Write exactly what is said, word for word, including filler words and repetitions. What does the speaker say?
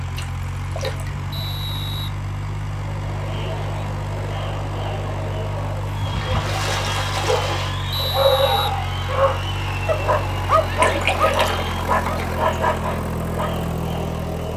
(no speech)